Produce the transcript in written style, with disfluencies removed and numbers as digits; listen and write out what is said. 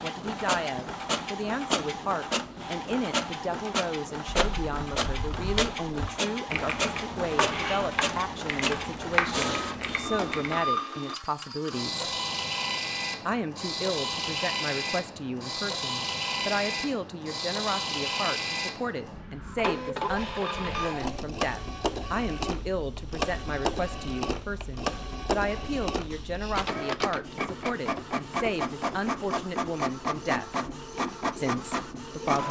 What did he die of? For the answer was art, and in it the devil rose and showed the onlooker the really only true and artistic way to develop action in this situation, so dramatic in its possibilities. I am too ill to present my request to you in person, but I appeal to your generosity of heart to support it and save this unfortunate woman from death. I am too ill to present my request to you in person, but I appeal to your generosity of heart to support it and save this unfortunate woman from death. Since the father